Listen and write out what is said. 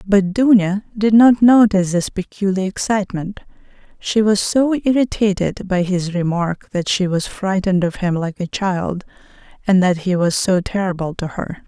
But Dunya did not notice this peculiar excitement. She was so irritated by his remark that she was frightened of him like a child, and that he was so terrible to her.